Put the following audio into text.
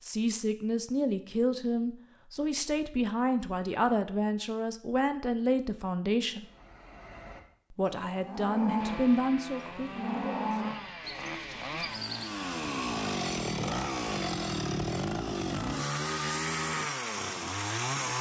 Sea sickness nearly killed him, so he stayed behind while the other adventurers went and laid the foundation. What I had done had been done so quickly.